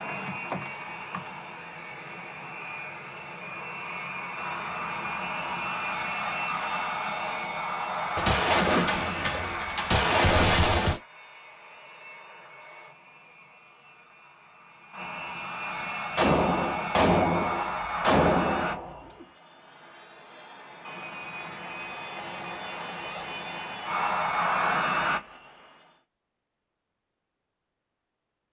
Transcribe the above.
(no speech)